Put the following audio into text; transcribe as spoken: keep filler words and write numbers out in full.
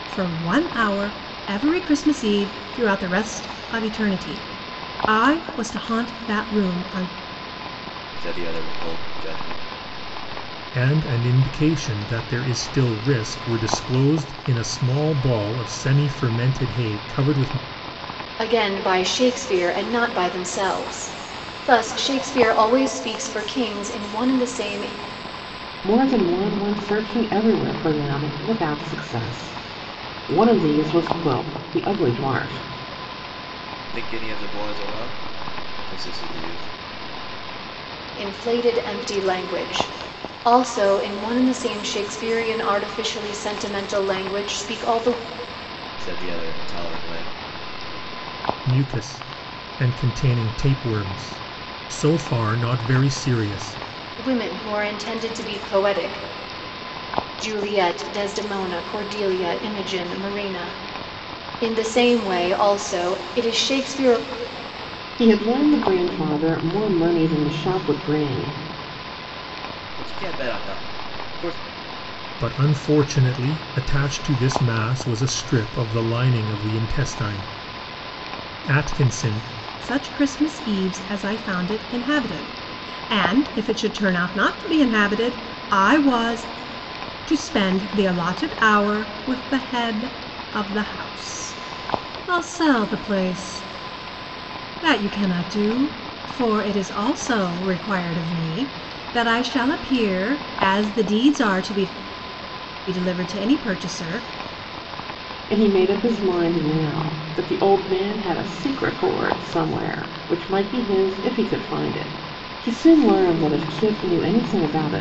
for one hour every Christmas Eve throughout the rest of eternity. I was to haunt that room on... Is that the other whole judgment? And an indication that there is still risk were disclosed in a small ball of semi-fermented hay covered with... Again by Shakespeare and not by themselves. Thus, Shakespeare always speaks for kings in one and the same... More than one went searching everywhere for them without success. One of these was Quilp, the ugly dwarf. Think any of the boys are up? This is the youth. Inflated, empty language. Also, in one and the same Shakespearean, artificially sentimental language, speak all the... Said the other intolerant way. Mucus, and containing tapeworms. So far, not very serious. Women who are intended to be poetic. Juliet, Desdemona, Cordelia, Imogen, Marina. In the same way, also, it is Shakespeare... He had loaned the grandfather more money than the shop would bring. But you can't bet on nothing. Of course. But unfortunately, attached to this mass was a strip of the lining of the intestine. Atkinson. Such Christmas Eves as I found it inhabited. And if it should turn out not to be inhabited, I was to spend the allotted hour with the head of the house. I'll sell the place. That you cannot do, for it is also required of me that I shall appear as the deeds are to be, be delivered to any purchaser. And he made up his mind now that the old man had a secret hoard somewhere, which might be his if he could find it. He soon learned that if Kip knew anything about it,